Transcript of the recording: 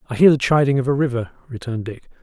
"I hear the chiding of a river," returned Dick.